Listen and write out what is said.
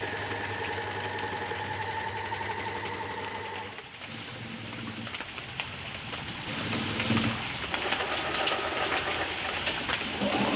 (no speech)